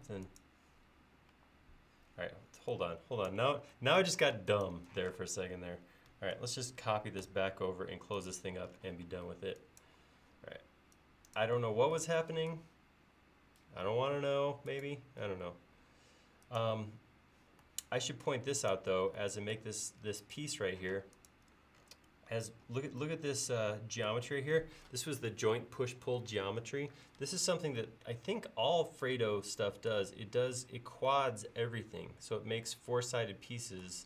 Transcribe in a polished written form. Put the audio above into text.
Then, all right, hold on. Now I just got dumb there for a second there. All right, let's just copy this back over and close this thing up and be done with it. All right, I don't know what was happening. I don't want to know, maybe, I don't know. I should point this out though, as I make this piece right here. As look at this geometry here. This was the joint push-pull geometry. This is something that I think all Fredo stuff does. It quads everything, so it makes four-sided pieces